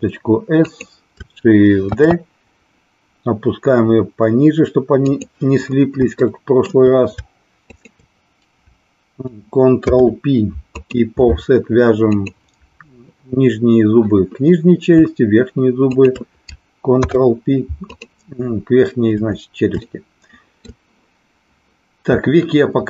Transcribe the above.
точку S, Shift D. Опускаем ее пониже, чтобы они не слиплись, как в прошлый раз. Ctrl-P и по offset вяжем нижние зубы к нижней челюсти, верхние зубы Ctrl-P к верхней, значит, челюсти. Так, веки я пока